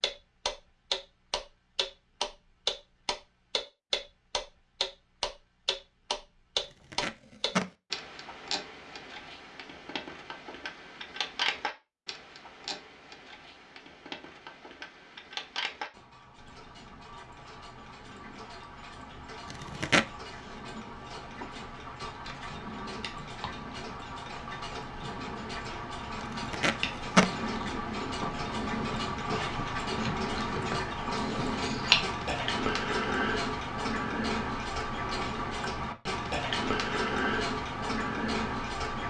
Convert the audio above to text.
(no speech)